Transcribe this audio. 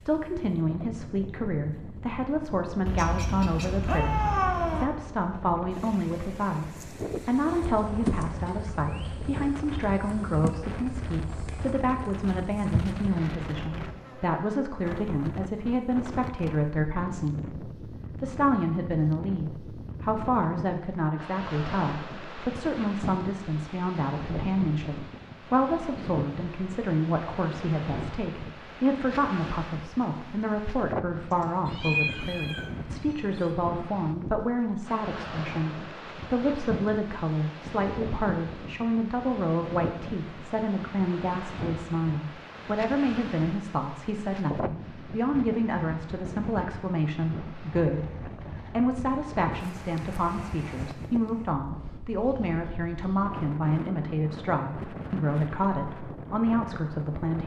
Still continuing his sweet career, the Headless Horseman galloped on over the prairie, Zeb Stump following only with his eyes, and not until he had passed out of sight, behind some straggling groves of mesquite, did the backwoodsman abandon his kneeling position. That was as clear to him as if he had been a spectator at their passing. The stallion had been in the lead. How far, Zeb could not exactly tell, but certainly some distance beyond that of companionship. While thus absorbed in considering what course he had best take, he had forgotten the puff of smoke and the report heard far off over the prairie. Its features were well-formed, but wearing a sad expression. The lips of livid color, slightly parted, showing a double row of white teeth set in a grim, ghastly smile. Whatever may have been in his thoughts, he said nothing, beyond giving utterance to the simple exclamation, "Good." And with satisfaction stamped upon his features, he moved on, the old mare appearing to mock him by an imitative stride. Monroe had caught it, on the outskirts of the plantation.